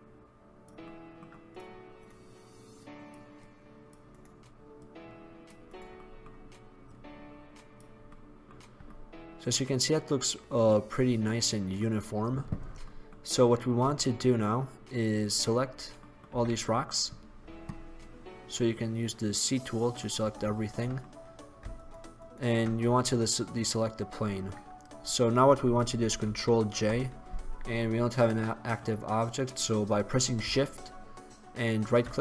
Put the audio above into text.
So as you can see, that looks pretty nice and uniform. So what we want to do now is select all these rocks. So you can use the C tool to select everything. And you want to deselect the plane. So now what we want to do is Control J. And we don't have an active object, so by pressing Shift and right click